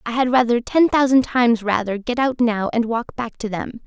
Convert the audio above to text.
I had rather 10,000 times rather get out now and walk back to them.